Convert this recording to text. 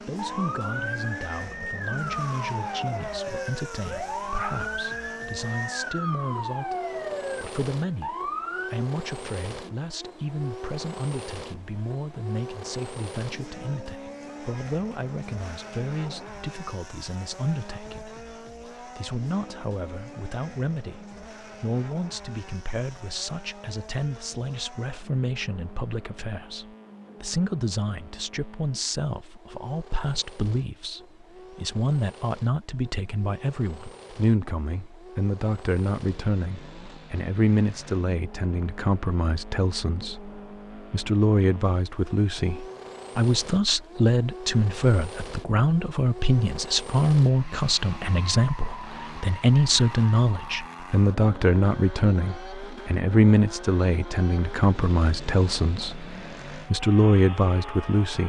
Those whom God has endowed with a larger measure of genius will entertain, perhaps, designs still more exalted. But for the many, I am much afraid lest even the present undertaking be more than they can safely venture to imitate. For although I recognize various difficulties in this undertaking, these were not, however, without remedy, nor wants to be compared with such as attend the slightest reformation in public affairs. The single design to strip oneself of all past beliefs is one that ought not to be taken by everyone. Noon coming, and the doctor not returning, and every minute's delay tending to compromise Tellson's, Mr. Lorry advised with Lucy. I was thus led to infer that the ground of our opinions is far more custom and example than any certain knowledge. And the doctor not returning, and every minute's delay tending to compromise Tellson's, Mr. Lorry advised with Lucy.